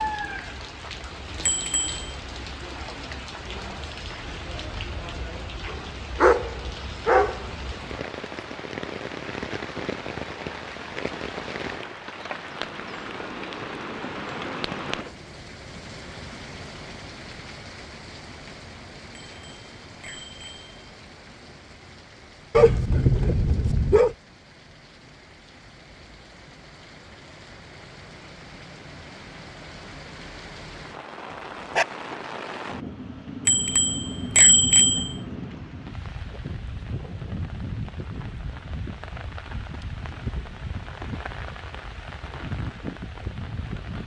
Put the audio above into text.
(no speech)